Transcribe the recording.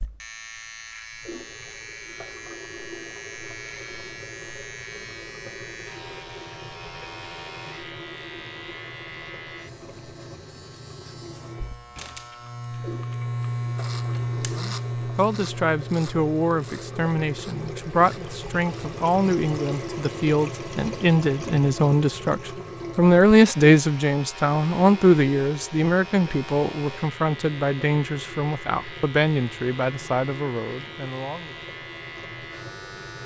called his tribesmen to a war of extermination which brought the strength of all New England to the field and ended in his own destruction. From the earliest days of Jamestown on through the years, the American people were confronted by dangers from without. A banyan tree by the side of a road, and along the